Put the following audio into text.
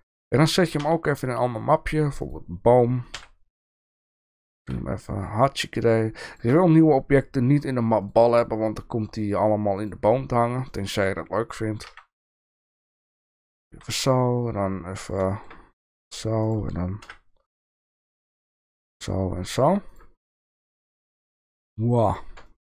En dan zet je hem ook even in een ander mapje. Bijvoorbeeld een boom. Even hartje. Je wil nieuwe objecten niet in de map bal hebben, want dan komt die allemaal in de boom te hangen. Tenzij je dat leuk vindt. Even zo, en dan even zo, en dan zo en zo. Wow.